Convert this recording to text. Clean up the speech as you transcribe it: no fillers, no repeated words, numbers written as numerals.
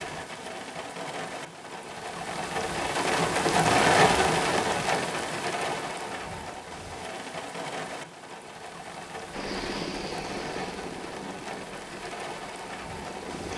(no speech)